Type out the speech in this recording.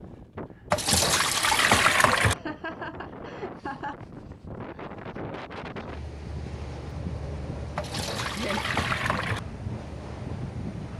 Yes.